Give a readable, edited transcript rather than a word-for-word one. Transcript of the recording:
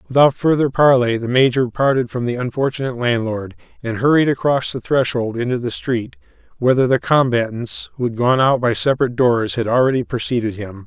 Without further parley, the Major parted from the unfortunate landlord, and hurried across the threshold into the street, whither the combatants, who had gone out by separate doors, had already preceded him.